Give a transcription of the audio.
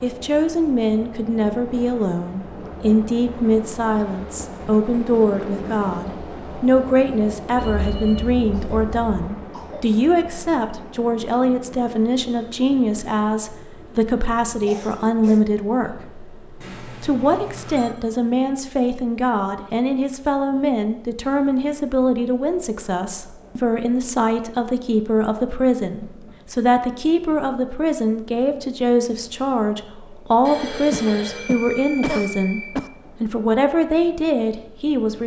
If chosen men could never be alone, in deep mid-silence, open-doored with God, no greatness ever had been dreamed or done. Do you accept George Eliot's definition of genius as the capacity for unlimited work? To what extent does a man's faith in God and in his fellow men determine his ability to win success? For in the sight of the keeper of the prison, so that the keeper of the prison gave to Joseph's charge all the prisoners who were in the prison, and for whatever they did he was